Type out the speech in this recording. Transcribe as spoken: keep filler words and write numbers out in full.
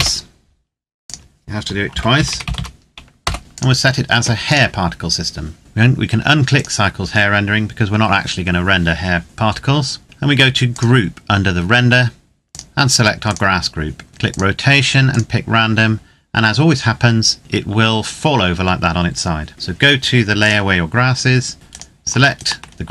once. You have to do it twice. And we'll set it as a hair particle system. We can unclick Cycles Hair Rendering because we're not actually going to render hair particles. And we go to Group under the Render and select our grass group. Click Rotation and pick Random. And as always happens, it will fall over like that on its side. So go to the layer where your grass is, select the